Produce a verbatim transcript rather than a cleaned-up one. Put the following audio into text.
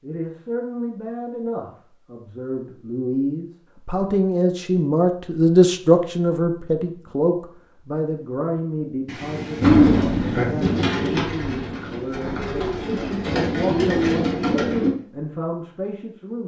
"It is certainly bad enough," observed Louise, pouting as she marked the destruction of her pretty cloak by the grimy deposit that and walked up to the kitchen and found spacious rooms